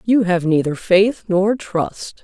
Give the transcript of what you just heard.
You have neither faith nor trust.